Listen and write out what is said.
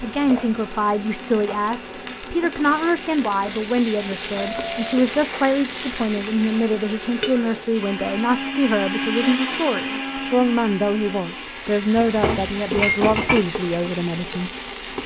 Again Tinker replied, "You silly ass." Peter could not understand why, but Wendy understood, and she was just slightly disappointed when he admitted that he came to the nursery window not to see her, but to listen to stories. Strong man though he was, there's no doubt that he had worked rather foolishly over the medicine.